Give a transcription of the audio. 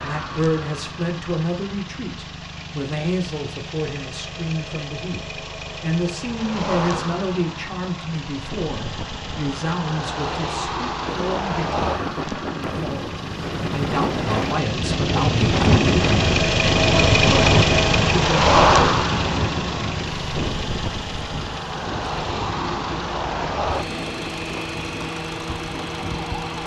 Blackbird has fled to another retreat, where the hazels afford him a screen from the heat, and the scene where his melody charmed me before resounds with his sweet warm guitar. I doubt our riots without the